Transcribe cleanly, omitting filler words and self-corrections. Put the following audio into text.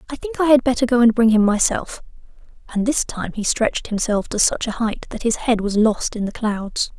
I think I had better go and bring him myself." And this time he stretched himself to such a height that his head was lost in the clouds.